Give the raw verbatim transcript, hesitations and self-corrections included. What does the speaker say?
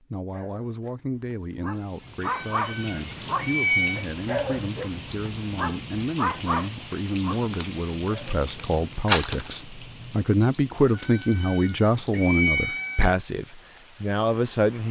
Now while I was walking daily in and out great crowds of men, few of whom had any freedom from the cares of money, and many of whom were even morbid with a worse pest called politics, I could not be quit of thinking how we jostle one another. Passive. Now of a sudden